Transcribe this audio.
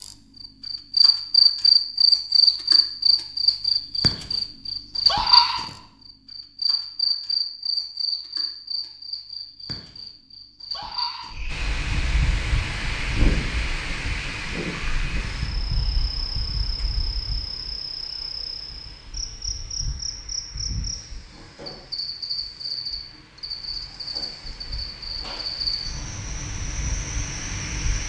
(no speech)